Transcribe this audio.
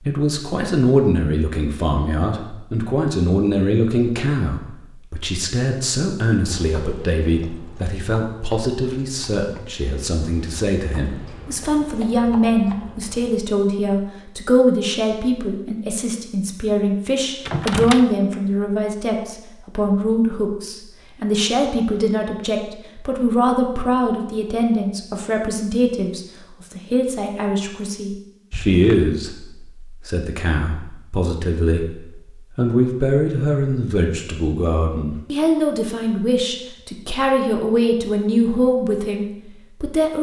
It was quite an ordinary-looking farmyard, and quite an ordinary-looking cow, but she stared so earnestly up at Davy that he felt positively certain she had something to say to him. It was fun for the young men, whose tale is told here, to go with the Shell people and assist in spearing fish or drawing them from the river's depths upon rude hooks. And the Shell people did not object, but were rather proud of the attendance of representatives of the hillside aristocracy. "She is," said the cow, positively, "and we've buried her in the vegetable garden." He had no defined wish to carry her away to a new home with him, but there